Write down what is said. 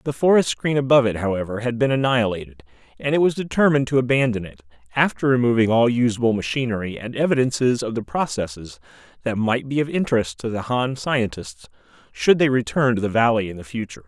The forest screen above it, however, had been annihilated, and it was determined to abandon it, after removing all usable machinery and evidences of the processes that might be of interest to the Han scientists should they return to the valley in the future.